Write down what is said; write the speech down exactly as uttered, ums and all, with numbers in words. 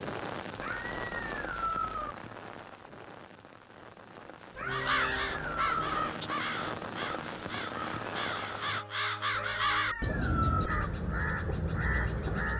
(no speech)